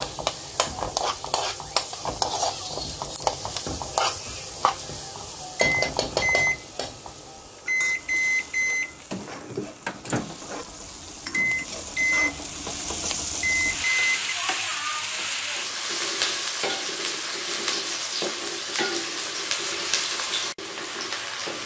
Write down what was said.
(no speech)